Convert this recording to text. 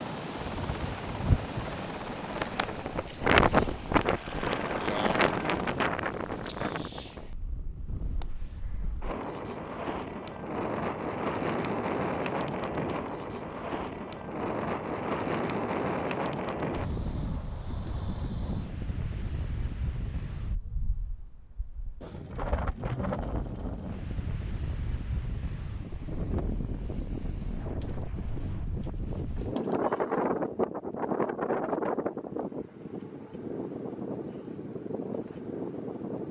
(no speech)